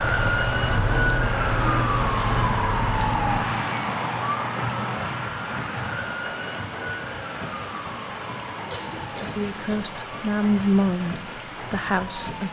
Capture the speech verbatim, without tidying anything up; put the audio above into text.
He cursed man's mind, the house of